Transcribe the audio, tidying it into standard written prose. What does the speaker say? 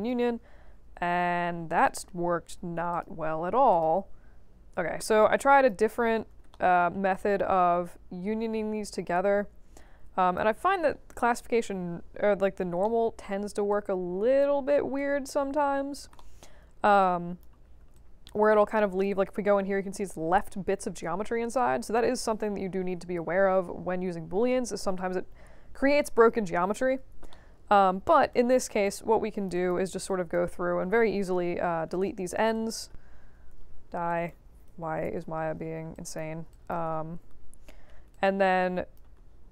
Union, and that worked not well at all. Okay, so I tried a different method of unioning these together, and I find that classification, or like the normal, tends to work a little bit weird sometimes, where it'll kind of leave, like if we go in here, you can see it's left bits of geometry inside, so that is something that you do need to be aware of when using booleans, is sometimes it creates broken geometry. But in this case, what we can do is just sort of go through and very easily delete these ends. Die. Why is Maya being insane? And then